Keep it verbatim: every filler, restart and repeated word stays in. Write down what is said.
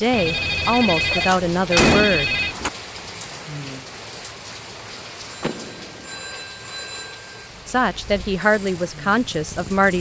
day, almost without another word. Such that he hardly was conscious of Marty's